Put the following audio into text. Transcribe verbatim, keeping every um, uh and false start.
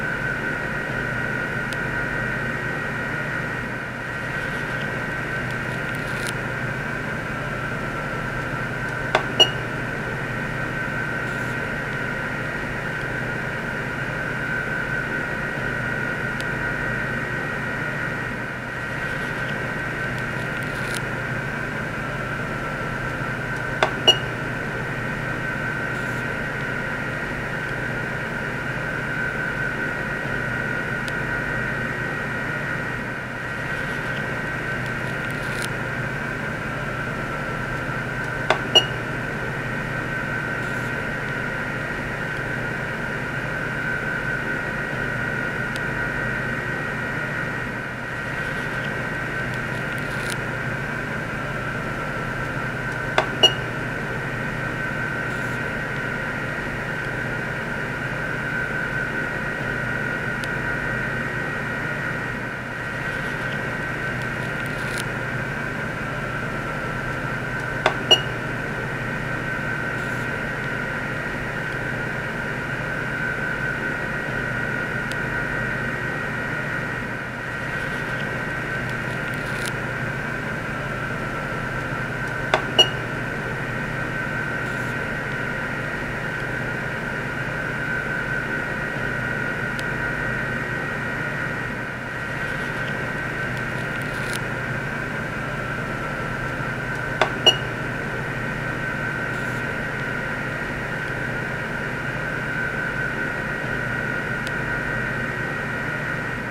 (no speech)